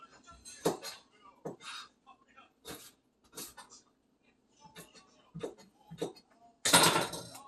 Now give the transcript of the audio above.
(no speech)